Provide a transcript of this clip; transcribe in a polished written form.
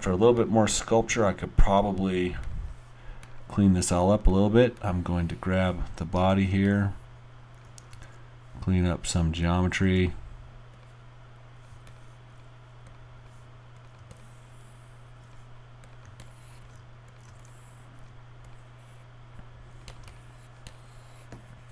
For a little bit more sculpture, I could probably clean this all up a little bit. I'm going to grab the body here, clean up some geometry.